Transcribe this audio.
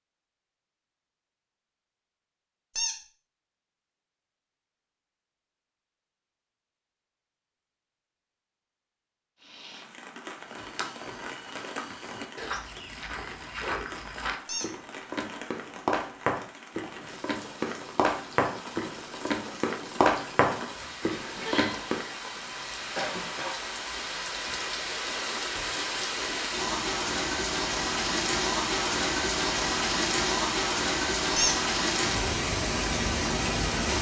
(no speech)